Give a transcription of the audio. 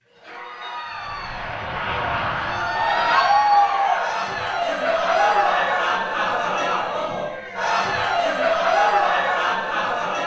(no speech)